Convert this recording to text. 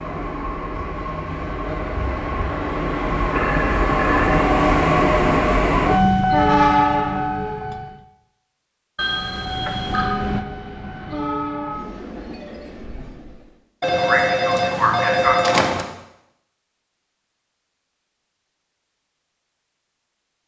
(no speech)